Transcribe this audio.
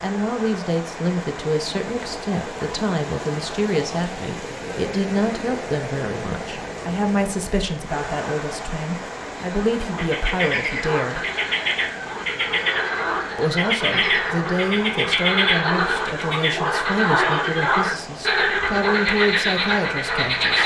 And while these dates limited to a certain extent the time of the mysterious happening, it did not help them very much. I have my suspicions about that oldest twin. I believe he'd be a pirate if he dared. It was also the day that started a host of the nation's finest nuclear physicists pattering toward psychiatrist practice.